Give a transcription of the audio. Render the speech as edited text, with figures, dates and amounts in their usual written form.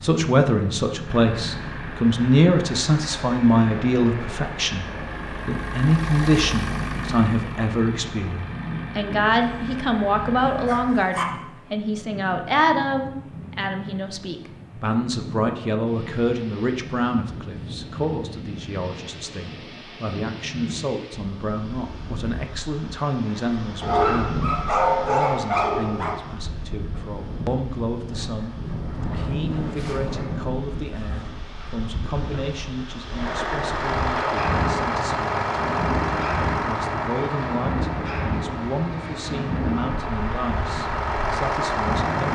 Such weather in such a place comes nearer to satisfying my ideal of perfection than any condition that I have ever experienced. And God, he come walk about along garden, and he sing out, Adam, Adam he no speak. Bands of bright yellow occurred in the rich brown of the cliffs, caused, the geologists think, by the action of salts on the brown rock. What an excellent time these animals must have. Thousands of penguins passing to and fro. The warm glow of the sun, the keen invigorating cold of the air, forms a combination which is inexpressible and satisfying. Whilst the golden light on this wonderful scene in the mountain and ice satisfies